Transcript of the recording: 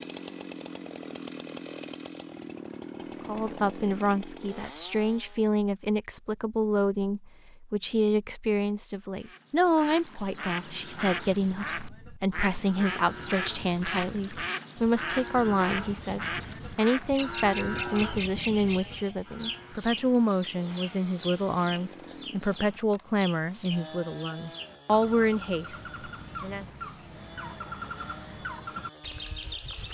Called up in Vronsky that strange feeling of inexplicable loathing which he had experienced of late. "No, I'm quite well," she said, getting up and pressing his outstretched hand tightly. "We must take our line," he said. "Anything's better than the position in which you're living." Perpetual motion was in his little arms and perpetual clamor in his little lungs. All were in haste, and as